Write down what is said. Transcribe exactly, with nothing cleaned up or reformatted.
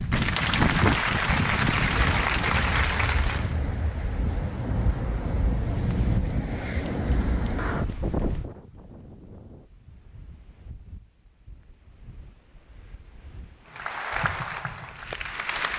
(no speech)